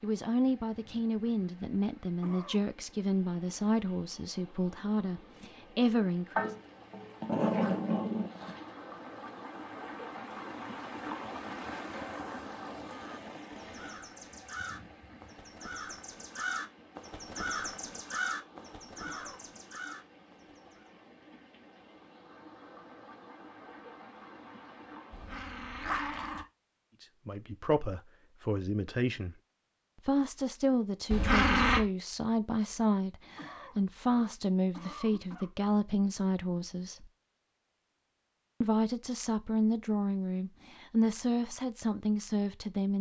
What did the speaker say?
It was only by the keener wind that met them and the jerks given by the side horses who pulled harder, ever increased. Might be proper for his imitation. Faster still the two trotters flew side by side, and faster moved the feet of the galloping side horses. Invited to supper in the drawing room, and the serfs had something served to them